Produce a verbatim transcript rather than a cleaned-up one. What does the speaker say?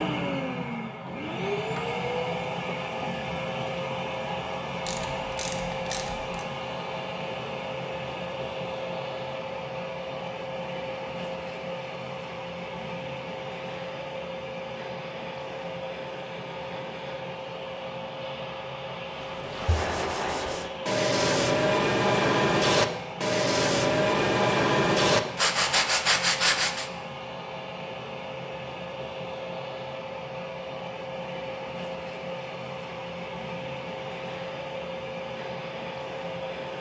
(no speech)